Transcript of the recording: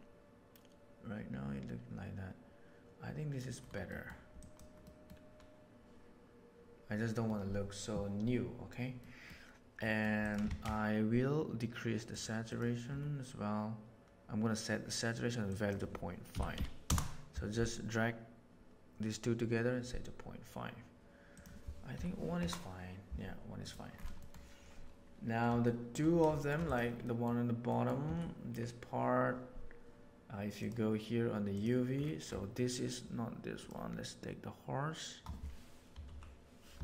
Right now it looks like that. I think this is better. I just don't want to look so new, okay? And I will decrease the saturation as well. I'm gonna set the saturation value to 0.5. So just drag these two together and set to 0.5. I think 1 is fine. Yeah, 1 is fine. Now the two of them, like the one on the bottom, this part, if you go here on the UV, so this is not this one. Let's take the horse.